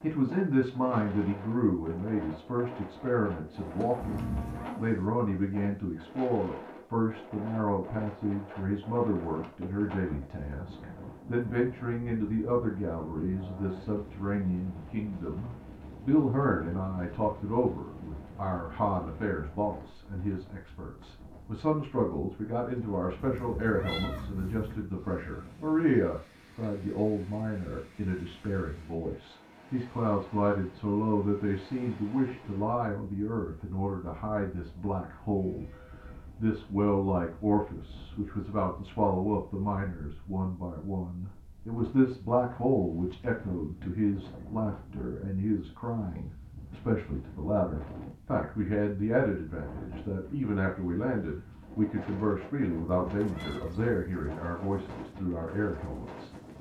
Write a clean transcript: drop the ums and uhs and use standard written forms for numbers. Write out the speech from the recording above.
It was in this mind that he grew and made his first experiments in walking. Later on, he began to explore first the narrow passage where his mother worked at her daily task, then venturing into the other galleries of this subterranean kingdom. Bill Hearn and I talked it over with our Han Affairs boss and his experts. With some struggles, we got into our special air helmets and adjusted the pressure. "Maria!" cried the old miner in a despairing voice. These clouds glided so low that they seemed to wish to lie on the earth in order to hide this black hole, this well-like orifice which was about to swallow up the miners one by one. It was this black hole which echoed to his laughter and his crying, especially to the latter. In fact, we had the added advantage that even after we landed, we could converse freely without danger of their hearing our voices through our air helmets.